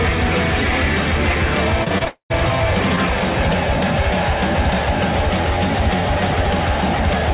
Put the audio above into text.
(no speech)